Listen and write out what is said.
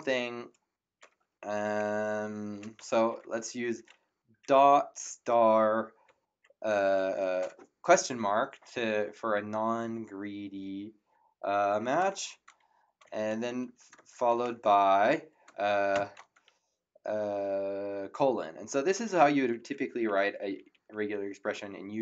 thing. So let's use dot star question mark for a non-greedy match, and then followed by colon. And so this is how you would typically write a regular expression in